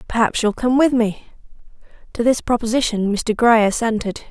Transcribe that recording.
Perhaps you'll come with me." To this proposition Mr. Gray assented.